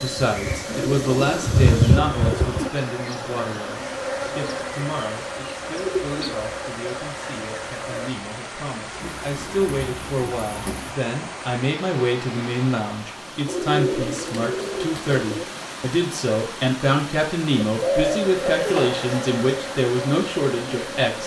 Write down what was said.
Besides, it was the last day the Nautilus would spend in these waterways. If tomorrow it still floated off to the open sea as Captain Nemo had promised, I still waited for a while. Then I made my way to the main lounge. Its timepiece marked 2:30. I did so and found Captain Nemo busy with calculations in which there was no shortage of X